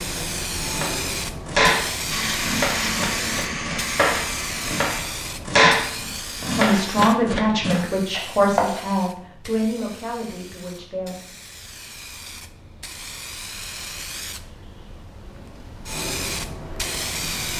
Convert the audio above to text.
From the strong attachment which horses have to any locality to which they are